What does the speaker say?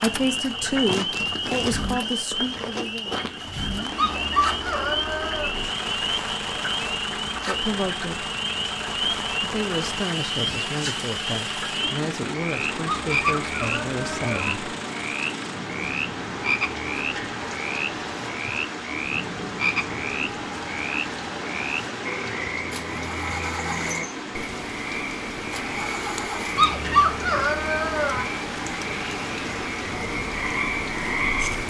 I tasted 2. It was called the Sweet of the World. What provoked it? I think we're astonished at this wonderful effect, and as it were, it quenched their thirst by the very sound.